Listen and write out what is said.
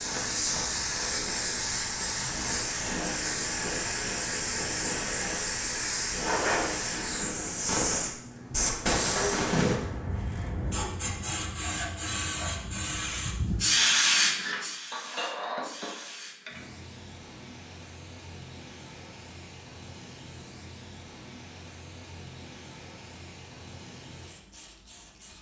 (no speech)